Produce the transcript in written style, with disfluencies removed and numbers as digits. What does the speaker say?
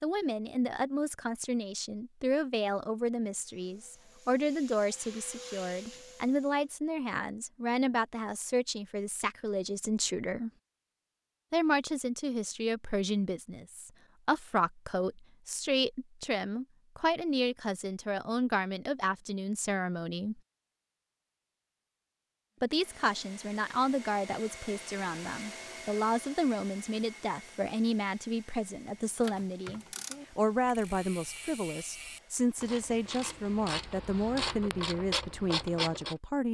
The women, in the utmost consternation, threw a veil over the mysteries, ordered the doors to be secured, and with lights in their hands, ran about the house searching for the sacrilegious intruder. There marches into history a Persian business, a frock coat, straight, trim, quite a near cousin to our own garment of afternoon ceremony. But these cautions were not all the guard that was placed around them. The laws of the Romans made it death for any man to be present at the solemnity. Or rather by the most frivolous, since it is a just remark that the more affinity there is between theological parties,